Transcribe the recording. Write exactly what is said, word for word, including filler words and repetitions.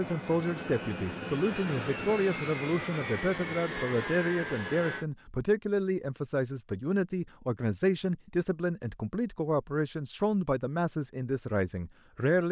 and soldiers' deputies, saluting the victorious revolution of the Petrograd proletariat and garrison, particularly emphasizes the unity, organization, discipline, and complete cooperation shown by the masses in this rising. Rarely